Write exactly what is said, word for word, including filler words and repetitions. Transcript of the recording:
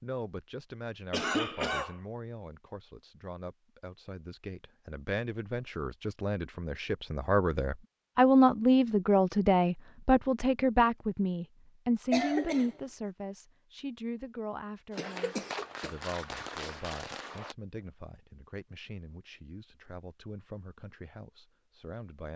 No, but just imagine our forefathers in morions and corselets drawn up outside this gate, and a band of adventurers just landed from their ships in the harbor there. I will not leave the girl today, but will take her back with me. And sinking beneath the surface, she drew the girl after her. Vivaldi swore by, handsome and dignified, in a great machine in which she used to travel to and from her country house, surrounded by